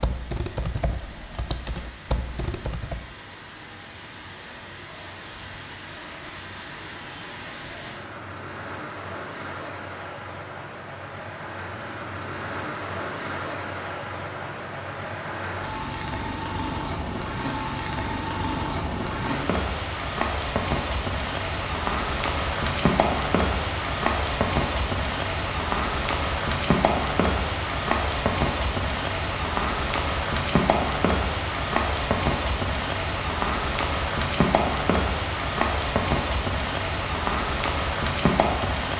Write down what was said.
(no speech)